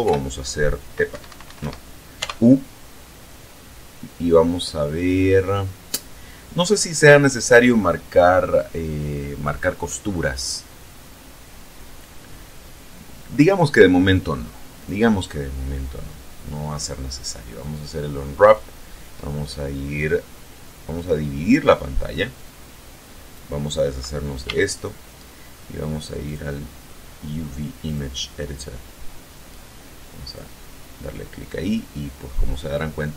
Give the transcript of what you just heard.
vamos a hacer U, y vamos a ver, no sé si sea necesario marcar costuras. Digamos que de momento no. No va a ser necesario. Vamos a hacer el unwrap. Vamos a dividir la pantalla. Vamos a deshacernos de esto. Y vamos a ir al UV Image Editor. Vamos a darle clic ahí. Y pues como se darán cuenta,